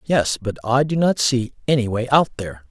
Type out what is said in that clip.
Yes, but I do not see any way out there.